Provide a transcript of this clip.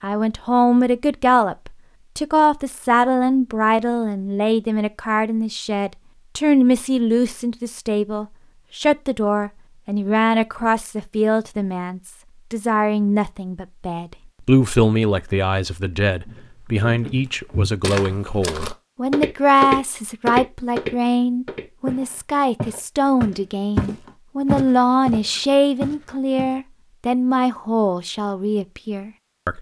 I went home at a good gallop, took off the saddle and bridle and laid them in a cart in the shed, turned Missy loose into the stable, shut the door, and ran across the field to the manse, desiring nothing but bed. Blue filmy like the eyes of the dead, behind each was a glowing coal. When the grass is ripe like rain, when the scythe is stoned again, when the lawn is shaven clear, then my hole shall reappear.